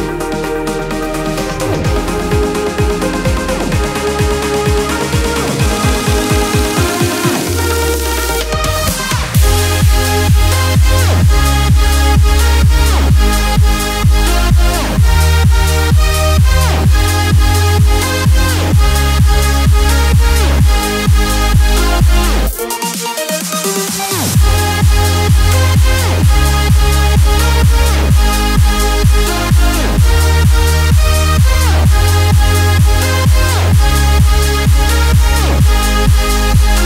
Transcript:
(no speech)